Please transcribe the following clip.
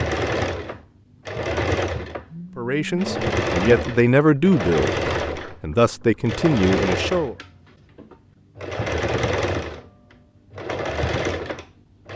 operations, and yet they never do build, and thus they continue in a show.